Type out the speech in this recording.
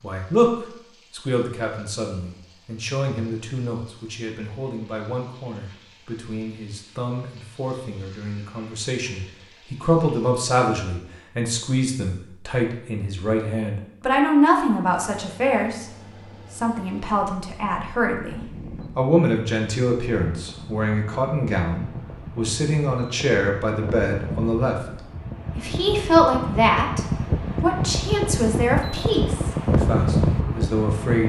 "Why, look!" squealed the captain suddenly, and showing him the 2 notes which he had been holding by one corner between his thumb and forefinger during the conversation. He crumpled them up savagely and squeezed them tight in his right hand. "But I know nothing about such affairs," something impelled him to add hurriedly. A woman of genteel appearance, wearing a cotton gown, was sitting on a chair by the bed on the left. "If he felt like that, what chance was there of peace?" Fast, as though afraid